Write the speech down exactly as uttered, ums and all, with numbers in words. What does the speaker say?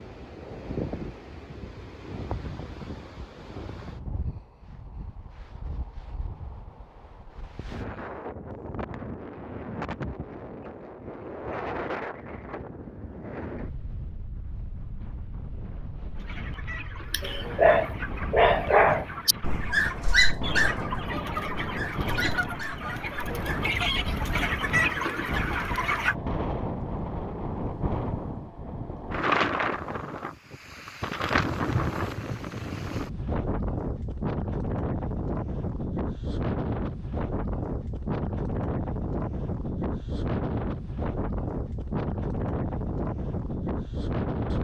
(no speech)